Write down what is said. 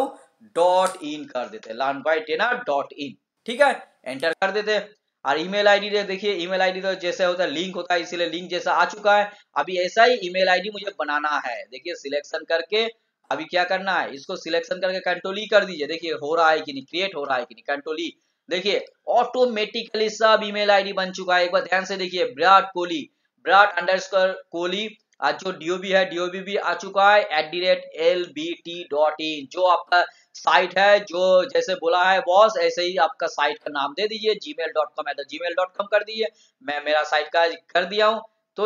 Dot in कर देते, learnbytenor.in, ठीक है, एंटर कर देते। और ईमेल आईडी देखिए, ईमेल आईडी तो जैसे होता है लिंक होता है, इसीलिए लिंक जैसा आ चुका है। अभी ऐसा ही ईमेल आईडी मुझे बनाना है। देखिए सिलेक्शन करके अभी क्या करना है, इसको सिलेक्शन करके कंट्रोल ई कर दीजिए। देखिए हो रहा है कि नहीं, क्रिएट हो रहा है कि नहीं, कंट्रोल ई। देखिए ऑटोमेटिकली सब ईमेल आईडी बन चुका है। एक बार ध्यान से देखिए, विराट कोहली, विराट_कोहली, आज जो डीओबी है डीओबी भी आ चुका है, @lbt.in। जो आपका साइट है, जो जैसे बोला है बॉस ऐसे ही आपका साइट का नाम दे दीजिए। gmail.com है तो gmail.com कर दीजिए। मैं मेरा साइट का कर दिया हूं। तो